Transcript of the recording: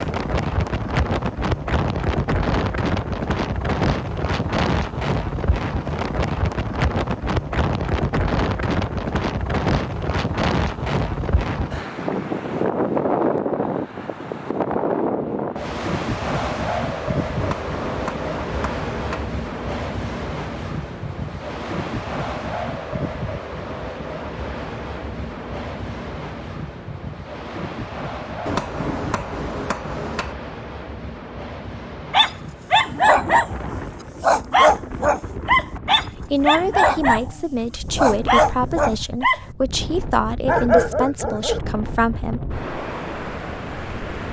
In order that he might submit to it a proposition which he thought it indispensable should come from him.